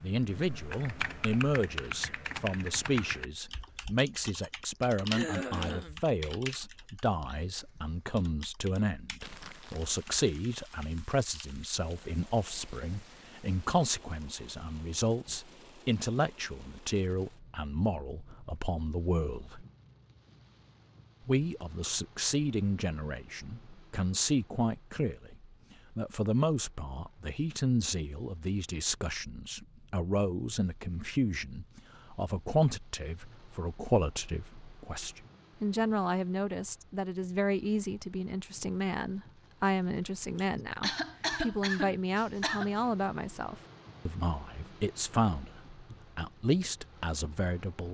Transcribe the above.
The individual emerges from the species, makes his experiment and either fails, dies and comes to an end, or succeeds and impresses himself in offspring, in consequences and results, intellectual, material and moral, upon the world. We of the succeeding generation can see quite clearly that for the most part the heat and zeal of these discussions arose in the confusion of a quantitative for a qualitative question. In general, I have noticed that it is very easy to be an interesting man. I am an interesting man now. People invite me out and tell me all about myself. It's found, at least as a veritable